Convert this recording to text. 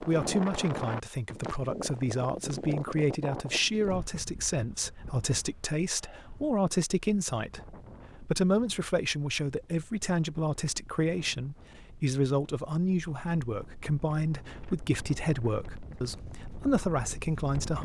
We are too much inclined to think of the products of these arts as being created out of sheer artistic sense, artistic taste, or artistic insight. But a moment's reflection will show that every tangible artistic creation is the result of unusual handwork combined with gifted headwork, and the thoracic inclines to